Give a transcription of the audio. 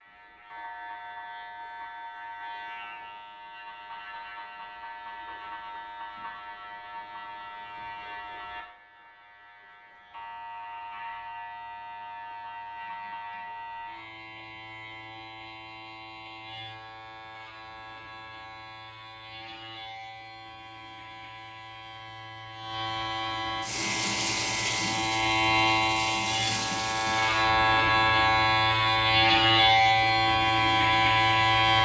(no speech)